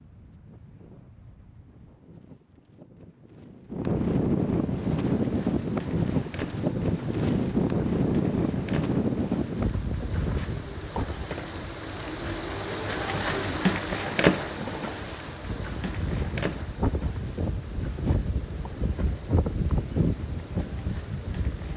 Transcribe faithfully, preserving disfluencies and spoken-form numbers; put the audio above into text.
(no speech)